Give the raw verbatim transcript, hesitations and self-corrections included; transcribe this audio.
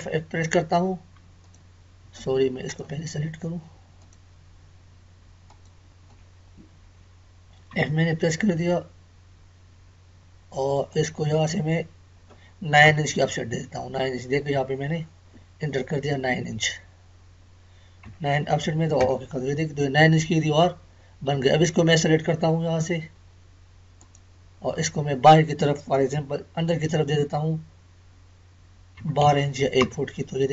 Press करता हूँ, sorry मैं इसको पहले सेलेक्ट करूँ, एफ मैंने प्रेस कर दिया और इसको यहाँ से मैं नाइन इंच की ऑफसेट दे देता हूँ। नाइन इंच देखो यहाँ पे मैंने इंटर कर दिया नाइन इंच, नाइन ऑफसेट में तो ओके कर दिया, देखिए नाइन इंच की दीवार बन गई। अब इसको मैं सेलेक्ट करता हूँ यहाँ से और इसको मैं बाहर की तरफ फॉर एग्जांपल अंदर की तरफ दे देता हूँ बारह इंच या एक फुट की, तो ये